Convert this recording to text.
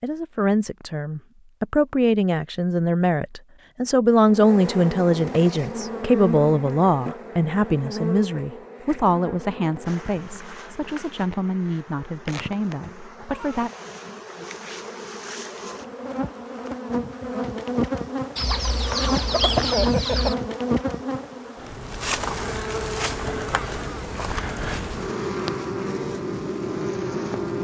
It is a forensic term, appropriating actions and their merit, and so belongs only to intelligent agents, capable of a law, and happiness and misery. Withal it was a handsome face, such as a gentleman need not have been shamed of, but for that